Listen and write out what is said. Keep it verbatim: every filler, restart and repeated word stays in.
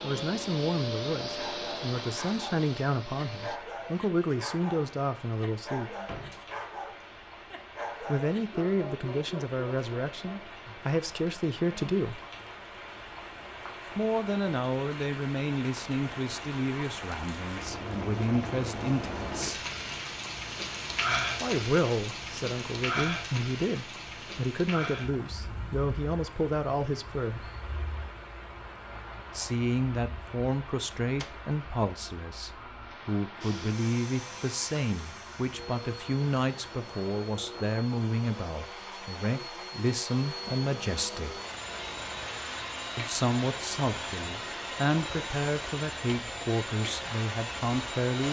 It was nice and warm in the woods, and with the sun shining down upon him, Uncle Wiggily soon dozed off in a little sleep. With any theory of the conditions of our resurrection, I have scarcely here to do. More than an hour they remained listening to his delirious ramblings, and with interest intense. "I will," said Uncle Wiggily, and he did, but he could not get loose, though he almost pulled out all his fur. Seeing that form prostrate and pulseless, who could believe it the same which but a few nights before was there moving about, erect, lissom, and majestic, if somewhat sulkily, and prepared for the cave quarters they had found fairly